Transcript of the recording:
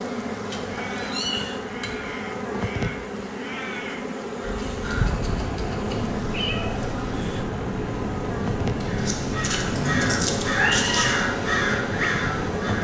(no speech)